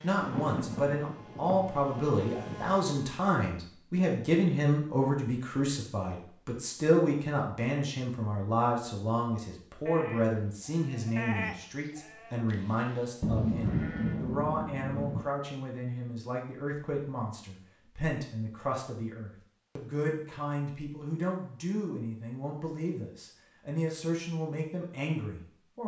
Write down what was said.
Not once, but in all probability 1,000 times, we have given him over to be crucified, but still we cannot banish him from our lives so long as his poor brethren sing his name in the streets and remind us of him. The raw animal crouching within him is like the earthquake monster, pent in the crust of the earth. The good, kind people who don't do anything won't believe this, and the assertion will make them angry.